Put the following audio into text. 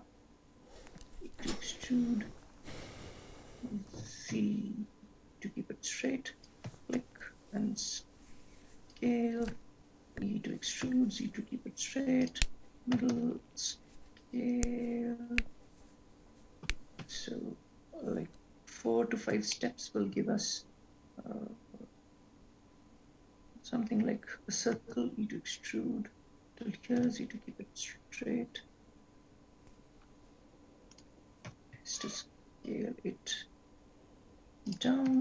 We can extrude. Z to keep it straight. Click and scale. E to extrude. Z to keep it straight. Middle scale. So like 4 to 5 steps will give us something like a circle. E to extrude till here. Z to keep it straight. To scale it down.